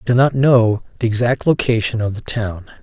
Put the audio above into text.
do not know the exact location of the town.